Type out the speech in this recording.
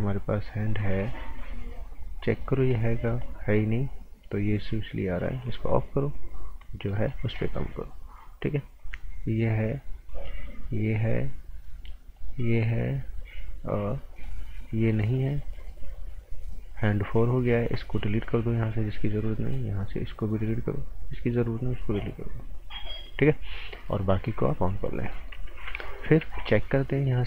हमारे पास हैंड है, चेक करो ये है क्या, है ही नहीं, तो ये इसलिए आ रहा है, इसको ऑफ करो, जो है उस पर काम करो। ठीक है, ये है, ये है, ये है और ये नहीं है, हैंड 4 हो गया है, इसको डिलीट कर दो यहाँ से जिसकी ज़रूरत नहीं, यहाँ से इसको भी डिलीट करो, जिसकी ज़रूरत नहीं उसको डिलीट कर दो। ठीक है, और बाकी को आप ऑन कर लें। फिर चेक करते हैं यहाँ